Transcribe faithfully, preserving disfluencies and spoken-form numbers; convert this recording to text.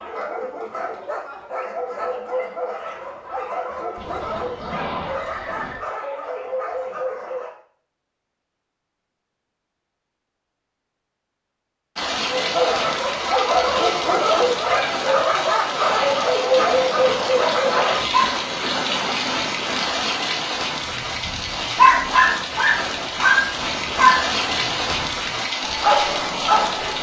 (no speech)